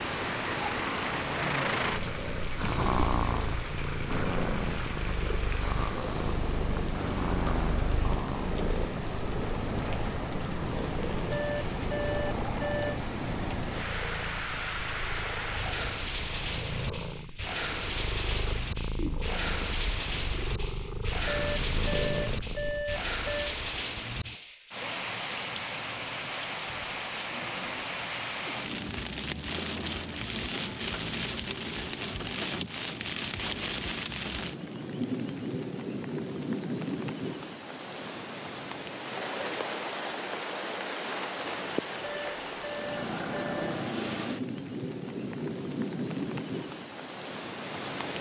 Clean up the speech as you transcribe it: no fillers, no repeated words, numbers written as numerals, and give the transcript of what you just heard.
(no speech)